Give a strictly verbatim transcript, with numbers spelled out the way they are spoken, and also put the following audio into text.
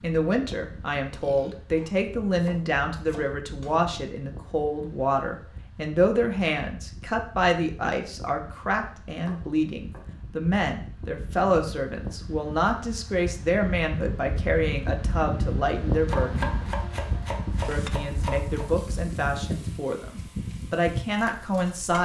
In the winter, I am told, they take the linen down to the river to wash it in the cold water, and though their hands, cut by the ice, are cracked and bleeding, the men, their fellow servants, will not disgrace their manhood by carrying a tub to lighten their burden. Europeans make their books and fashions for them. But I cannot coincide